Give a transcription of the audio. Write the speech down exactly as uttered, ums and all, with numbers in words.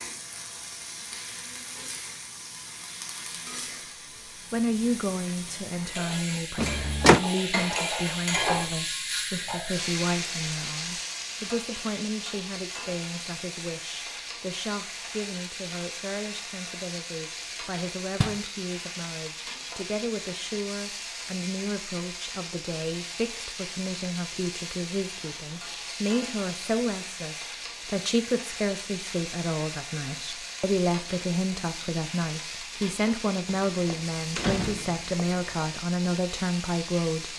When are you going to enter our new neighborhood and leave Hunted behind forever with the pretty wife in your arms? The disappointment she had experienced at his wish, the shock given to her girlish sensibilities by his irreverent views of marriage, together with the sure and near approach of the day fixed for committing her future to his keeping, made her so restless that she could scarcely sleep at all that night. Eddie left her to Hintock for that night. He sent one of Melbury's men to intercept a mail cart on another turnpike road